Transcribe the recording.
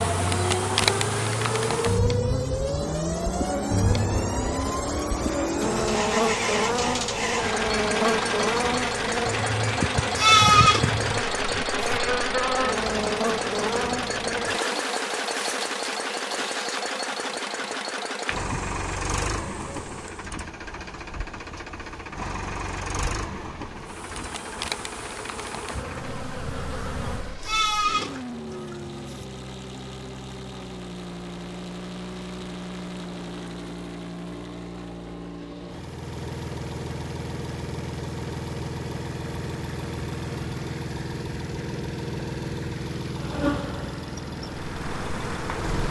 (no speech)